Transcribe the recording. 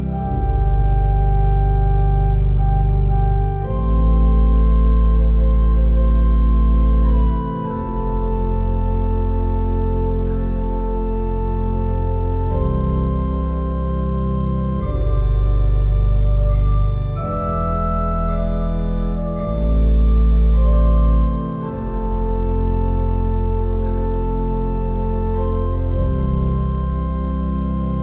(no speech)